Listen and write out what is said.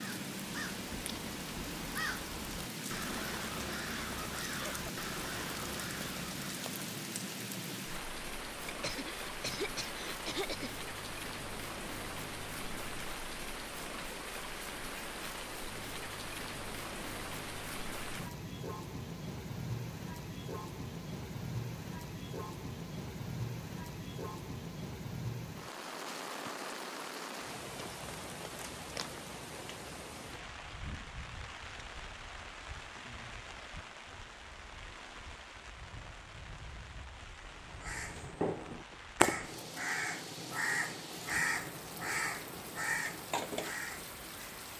(no speech)